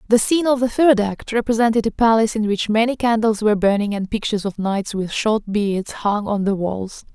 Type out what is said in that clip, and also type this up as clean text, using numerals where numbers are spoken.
The scene of the third act represented a palace in which many candles were burning and pictures of knights with short beards hung on the walls.